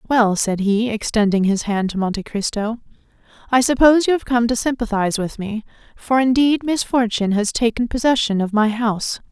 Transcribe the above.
"Well," said he, extending his hand to Monte Cristo, "I suppose you have come to sympathize with me, for indeed misfortune has taken possession of my house.